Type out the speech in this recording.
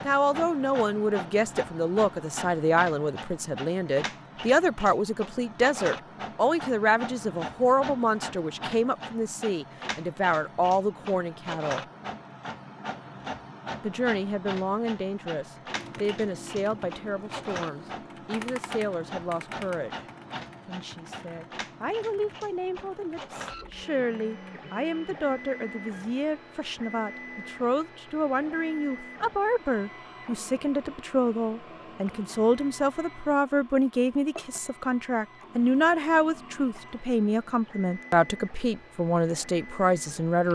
Now, although no one would have guessed it from the look at the side of the island where the prince had landed, the other part was a complete desert, owing to the ravages of a horrible monster which came up from the sea and devoured all the corn and cattle. The journey had been long and dangerous. They had been assailed by terrible storms. Even the sailors had lost courage. Then she said, "I will leave my name for the lips. Surely, I am the daughter of the Vizier Feshnavat, betrothed to a wandering youth, a barber, who sickened at a betrothal, and consoled himself with a proverb when he gave me the kiss of contract, and knew not how with truth to pay me a compliment." About to compete for one of the state prizes in rhetoric.